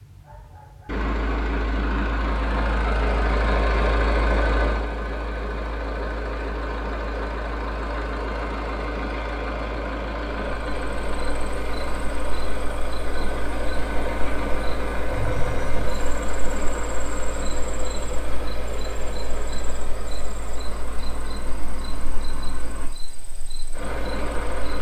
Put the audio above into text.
(no speech)